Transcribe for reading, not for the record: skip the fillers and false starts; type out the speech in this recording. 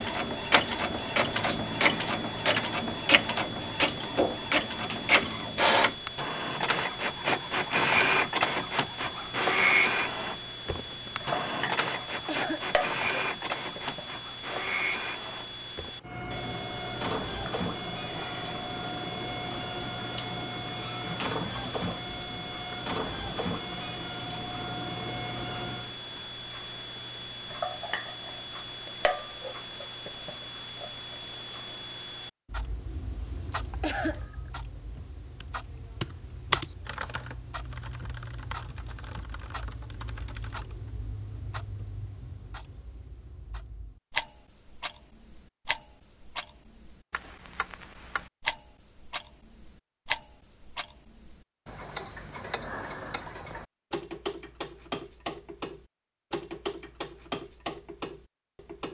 (no speech)